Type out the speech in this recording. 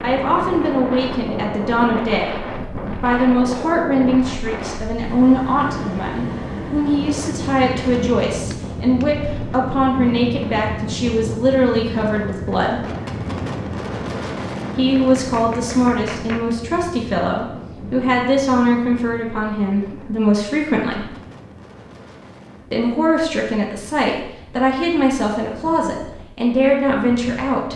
I have often been awakened at the dawn of day by the most heart-rending shrieks of an own aunt of mine, whom he used to tie up to a joist and whip upon her naked back till she was literally covered with blood. He who was called the smartest and most trusty fellow, who had this honor conferred upon him the most frequently. Been horror-stricken at the sight, that I hid myself in a closet, and dared not venture out,